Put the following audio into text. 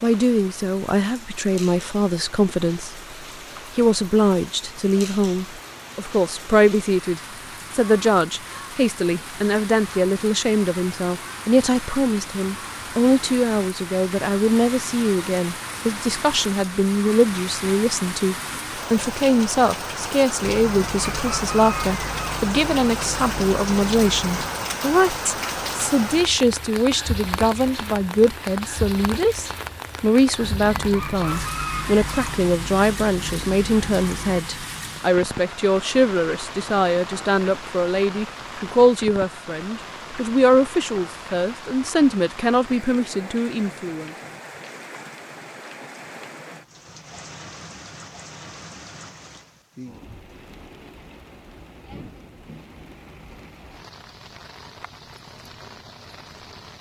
By doing so, I have betrayed my father's confidence. He was obliged to leave home. Of course, pray be seated, said the judge, hastily, and evidently a little ashamed of himself. And yet I promised him, only 2 hours ago, that I would never see you again. The discussion had been religiously listened to, and Fouquet himself scarcely able to suppress his laughter, but given an example of moderation. What? Seditious to wish to be governed by good heads or leaders? Maurice was about to reply, when a crackling of dry branches made him turn his head. I respect your chivalrous desire to stand up for a lady who calls you her friend, but we are officials first, and sentiment cannot be permitted to influence.